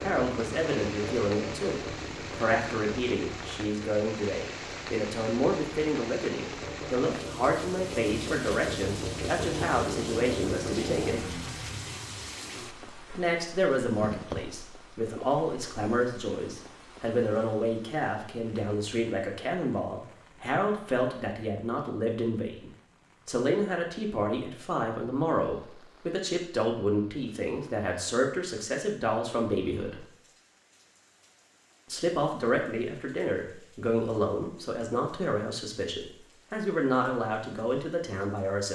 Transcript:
Harold was evidently feeling it too, for after repeating, "She's going today," in a tone more befitting the litany, he looked hard in my face for directions as to how the situation was to be taken. Next, there was the marketplace, with all its clamorous joys, and when the runaway calf came down the street like a cannonball, Harold felt that he had not lived in vain. Selina had a tea party at 5 on the morrow, with the chipped old wooden tea things that had served her successive dolls from babyhood. Slip off directly after dinner, going alone so as not to arouse suspicion, as we were not allowed to go into the town by ourselves.